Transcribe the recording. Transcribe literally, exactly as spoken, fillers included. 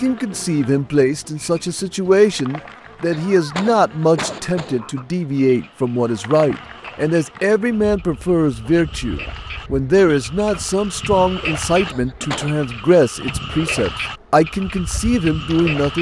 can conceive him placed in such a situation that he is not much tempted to deviate from what is right. And as every man prefers virtue, when there is not some strong incitement to transgress its precepts, I can conceive him doing nothing